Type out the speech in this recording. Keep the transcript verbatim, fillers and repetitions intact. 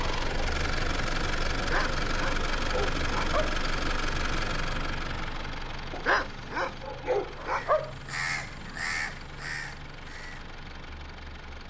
(no speech)